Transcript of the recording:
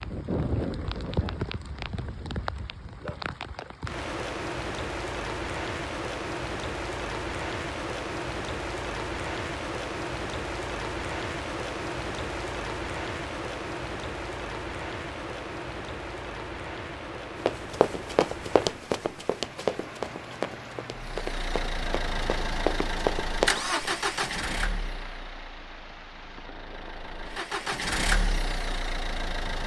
(no speech)